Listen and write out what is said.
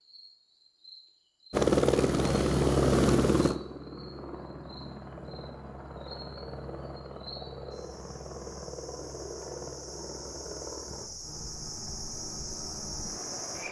(no speech)